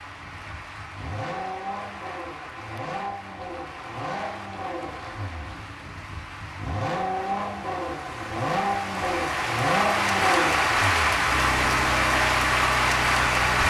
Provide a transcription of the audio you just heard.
(no speech)